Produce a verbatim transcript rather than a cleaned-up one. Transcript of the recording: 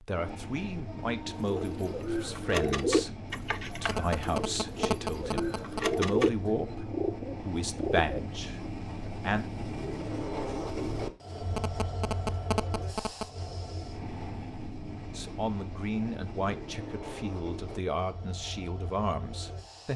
There are three white Moldy Warp's friends to thy house, she told him. The Moldy Warp, who is the badge, and on the green and white checkered field of the Arden's shield of arms.